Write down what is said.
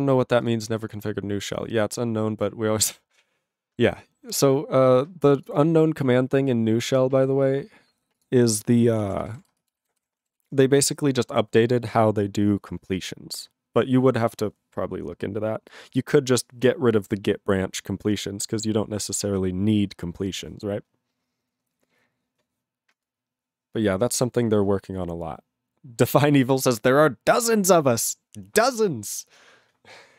don't know what that means, never configured new shell. Yeah, it's unknown, but we always... Yeah, so the unknown command thing in new shell, by the way, is the... They basically just updated how they do completions, but you would have to probably look into that. You could just get rid of the git branch completions because you don't necessarily need completions, right? But yeah, that's something they're working on a lot. Define Evil says, there are dozens of us! Dozens!